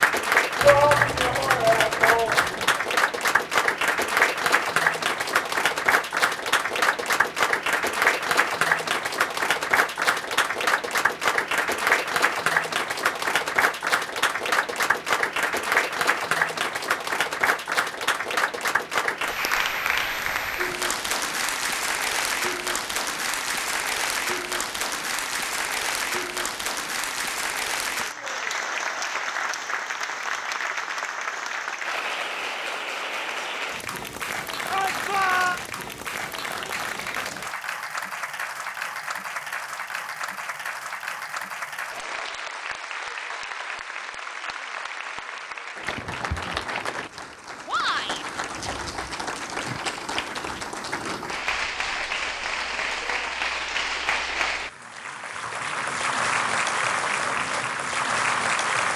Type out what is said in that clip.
(no speech)